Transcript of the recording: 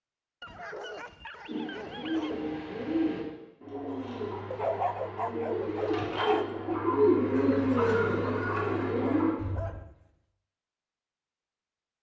(no speech)